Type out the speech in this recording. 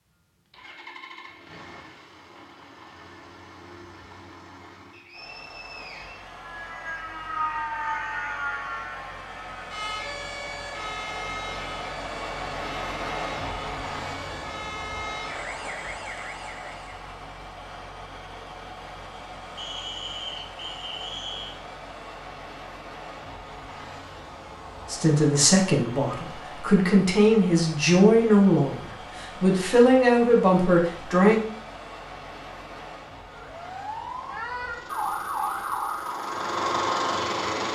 Into the second bottle could contain his joy no longer, but filling out a bumper, drank